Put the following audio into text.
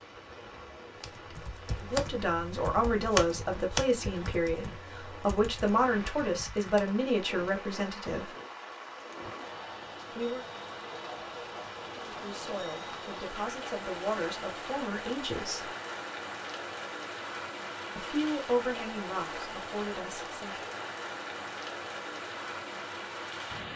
glyptodons or armadillos of the pliocene period of which the modern tortoise is but a miniature representative through soil with deposits of the waters of former ages. A few overhanging rocks afforded us some